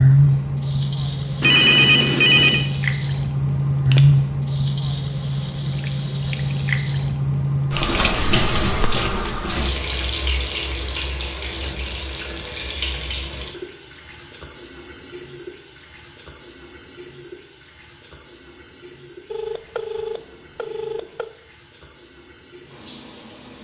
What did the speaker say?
(no speech)